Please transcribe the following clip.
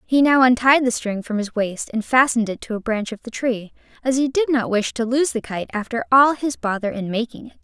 He now untied the string from his waist and fastened it to a branch of the tree, as he did not wish to lose the kite after all his bother in making it.